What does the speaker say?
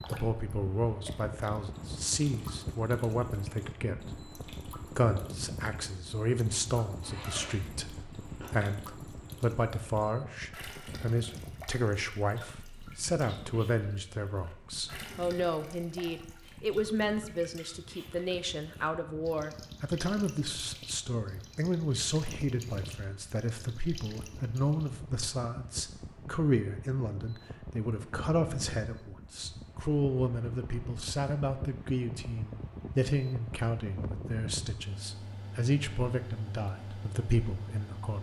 The poor people rose by thousands, seized whatever weapons they could get. Guns, axes, or even stones of the street. And, led by Defarge and his Tiggerish wife, set out to avenge their wrongs. Oh no, indeed. It was men's business to keep the nation out of war. At the time of this story, England was so hated by France that if the people had known of Assad's career in London, they would have cut off his head at once. Cruel women of the people sat about the guillotine, knitting and counting with their stitches, as each poor victim died of the people in the corner.